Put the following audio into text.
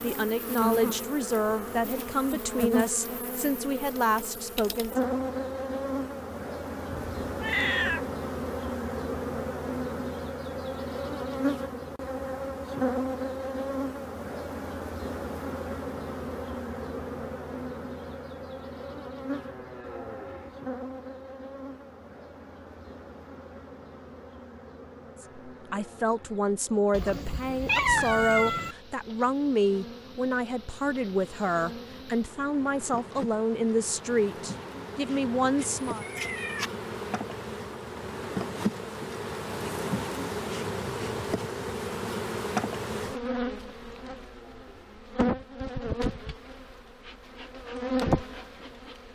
the unacknowledged reserve that had come between us since we had last spoken. I felt once more the pang of sorrow that wrung me when I had parted with her and found myself alone in the street. Give me one smile.